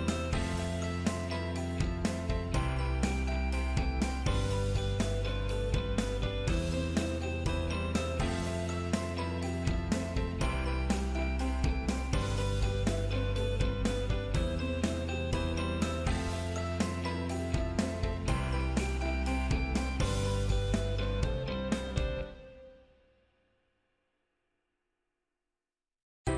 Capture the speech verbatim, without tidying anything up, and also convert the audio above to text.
(no speech)